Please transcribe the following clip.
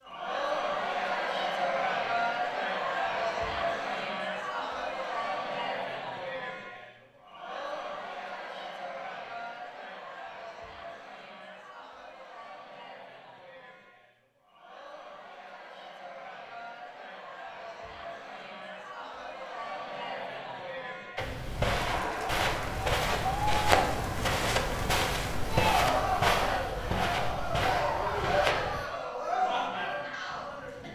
(no speech)